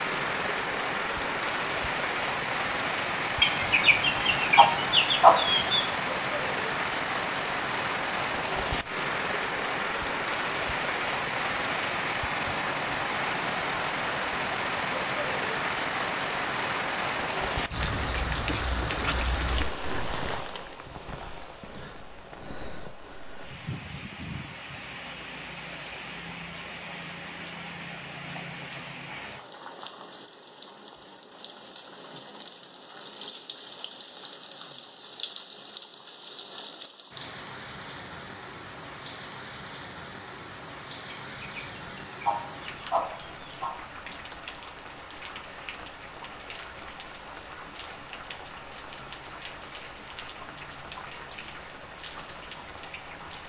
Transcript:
(no speech)